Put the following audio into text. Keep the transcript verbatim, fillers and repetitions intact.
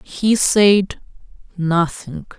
He said nothing.